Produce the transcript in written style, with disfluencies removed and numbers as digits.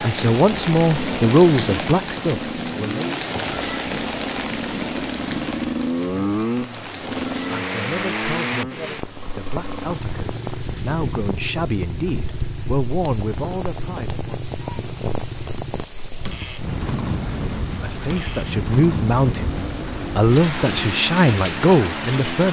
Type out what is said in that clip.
And so once more, the rules of Black Sub were laid down. And for another 12 months, the black alpacas, now grown shabby indeed, were worn with all the pride of modesty. A faith that should move mountains, a love that should shine like gold in the firmament.